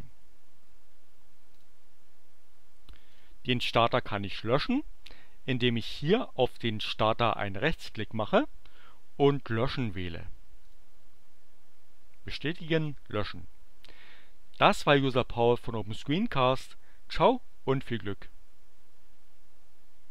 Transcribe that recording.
Den Starter kann ich löschen, indem ich hier auf den Starter einen Rechtsklick mache und Löschen wähle. Bestätigen, löschen. Das war User Paul von Open Screencast. Ciao und viel Glück!